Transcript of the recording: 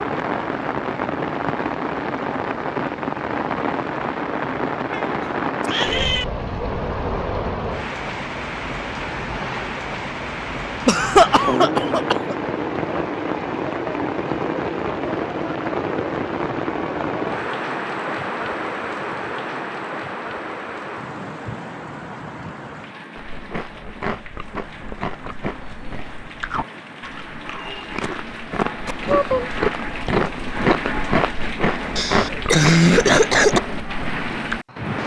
(no speech)